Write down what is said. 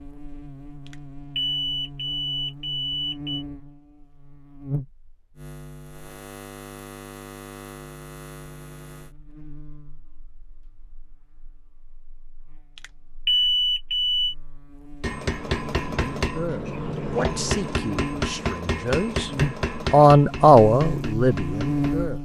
What seek you, strangers, on our Libyan earth?